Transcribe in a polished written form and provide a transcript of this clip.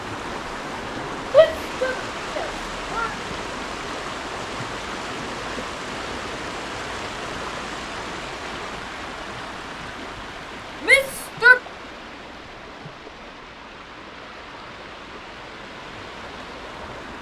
(no speech)